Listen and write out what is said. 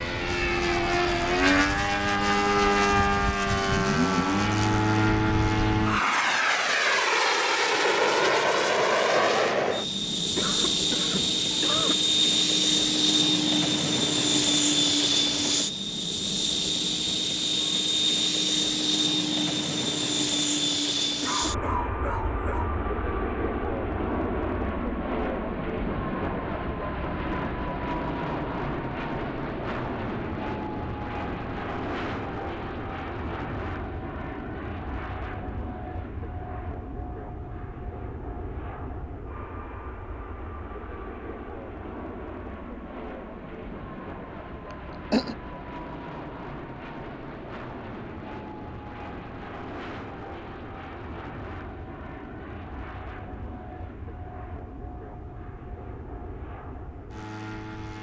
(no speech)